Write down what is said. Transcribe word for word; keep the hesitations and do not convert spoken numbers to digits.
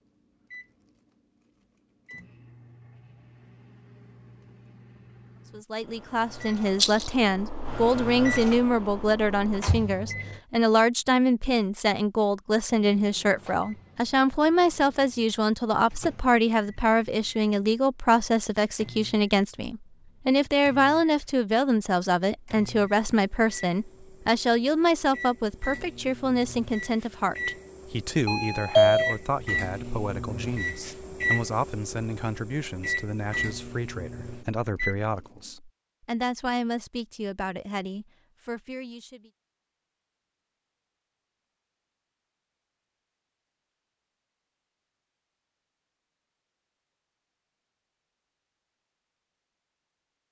was lightly clasped in his left hand, gold rings innumerable glittered on his fingers, and a large diamond pin set in gold glistened in his shirt-frill. I shall employ myself as usual until the opposite party have the power of issuing a legal process of execution against me, and if they are vile enough to avail themselves of it, and to arrest my person, I shall yield myself up with perfect cheerfulness and content of heart." He too either had or thought he had poetical genius, and was often sending contributions to the Natchez Free Trader and other periodicals. "And that's why I must speak to you about it, Hetty, for fear you should be..."